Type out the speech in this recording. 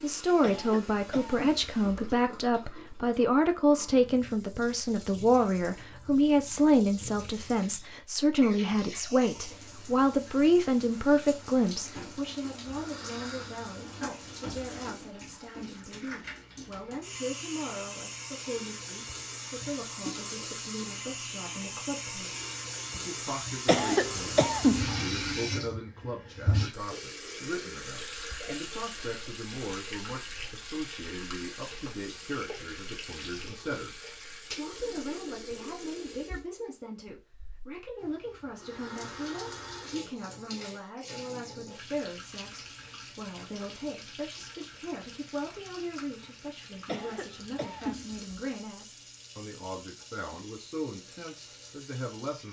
The story told by Cooper Edgecombe, backed up by the articles taken from the person of the warrior whom he had slain in self-defense, certainly had its weight, while the brief and imperfect glimpse which they had won of Yonder Valley helped to bear out that astounding belief. "Well then, till tomorrow, at Sokolnik Deep," said Dólokhov as he took leave of Rostóv in the club coach. Mrs. Foster's estate story. It was spoken of in club chat or gossip, written about, and the prospects of the moors were much associated with the up-to-date characters of the Pointers and Setters. "Walking around like they hadn't any bigger business than to. Reckon they're looking for us to come back, Bruno? We cannot run the lads, while as for the sheriff's sex, well, they'll take just good care to keep well beyond their reach, especially if they wear such another fascinating grin as..." On the object found was so intense as to have lessons